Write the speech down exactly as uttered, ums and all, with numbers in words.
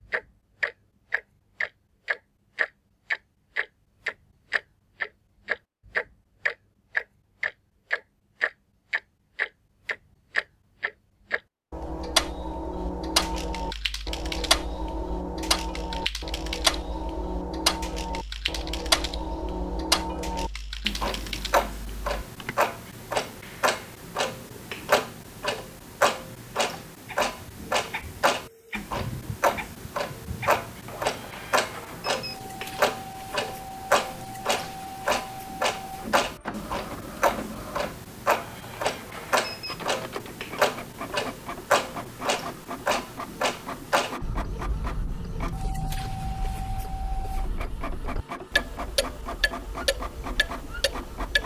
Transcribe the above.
(no speech)